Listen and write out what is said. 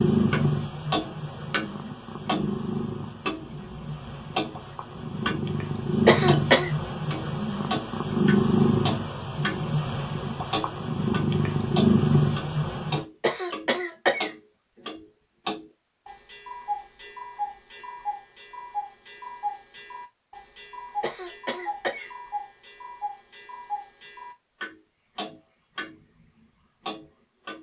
(no speech)